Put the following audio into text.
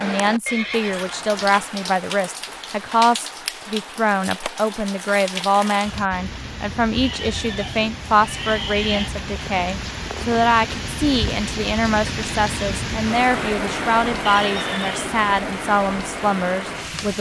and the unseen figure which still grasped me by the wrist had caused to be thrown open the graves of all mankind, and from each issued the faint phosphoric radiance of decay, so that I could see into the innermost recesses, and there view the shrouded bodies in their sad and solemn slumbers,